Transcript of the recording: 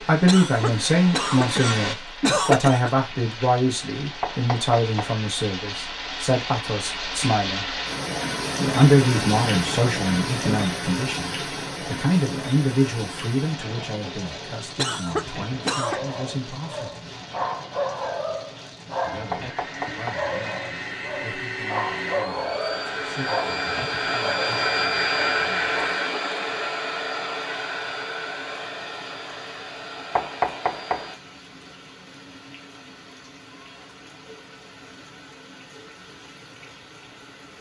I believe I may say, Monseigneur, that I have acted wisely in retiring from the service, said Athos, smiling. Under these modern social and economic conditions, the kind of individual freedom to which I have been accustomed in my 20th century was impossible.